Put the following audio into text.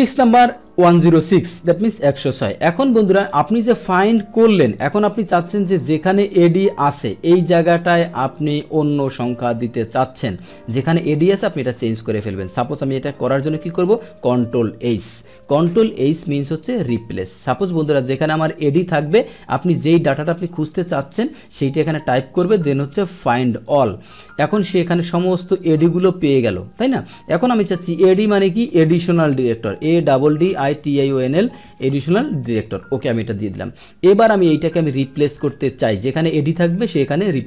6 number 106 that means 106। এখন বন্ধুরা আপনি যে ফাইন্ড করলেন, এখন আপনি চাচ্ছেন যে যেখানে এডি আছে এই জায়গাটায় আপনি অন্য সংখ্যা দিতে চাচ্ছেন, যেখানে এডি আছে আপনি এটা চেঞ্জ করে ফেলবেন। সাপোজ আমি এটা করার জন্য কি করব, control H. Control H means হচ্ছে রিপ্লেস। সাপোজ বন্ধুরা যেখানে আমার এডি থাকবে, আপনি যেই ডাটাটা আপনি খুঁজতে চাচ্ছেন সেইটা এখানে টাইপ করবে, দেন হচ্ছে ফাইন্ড অল। এখন সে এখানে সমস্ত এডিগুলো পেয়ে গেল, তাই না? এখন আমি চাচ্ছি এডি মানে কি, additional director, ADDITIONL, additional director. ওকে, আমি এটা দিয়ে দিলাম। এবার আমি এইটাকে আমি রিপ্লেস করতে চাই, যেখানে এডি থাকবে সেখানে